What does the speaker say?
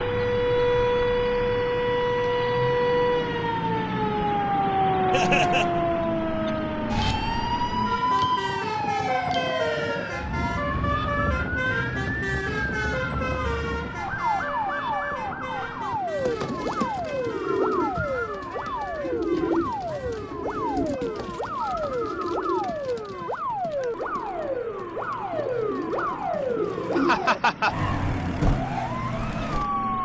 (no speech)